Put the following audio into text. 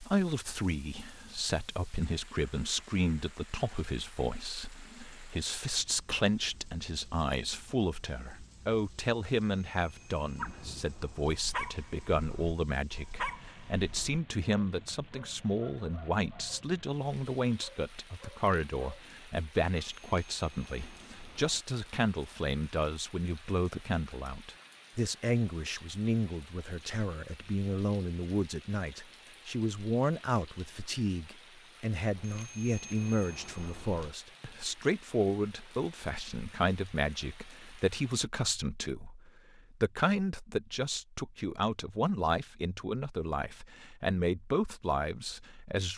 Isle of Three sat up in his crib and screamed at the top of his voice, his fists clenched and his eyes full of terror. "Oh, tell him and have done," said the voice that had begun all the magic, and it seemed to him that something small and white slid along the wainscot of the corridor and vanished quite suddenly, just as a candle flame does when you blow the candle out. This anguish was mingled with her terror at being alone in the woods at night. She was worn out with fatigue and had not yet emerged from the forest. Straightforward, old-fashioned kind of magic that he was accustomed to. The kind that just took you out of one life into another life, and made both lives as